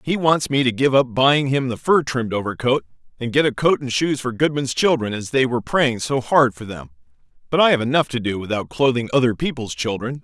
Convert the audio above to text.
He wants me to give up buying him the fur-trimmed overcoat and get a coat and shoes for Goodman's children as they were praying so hard for them. But I have enough to do without clothing other people's children.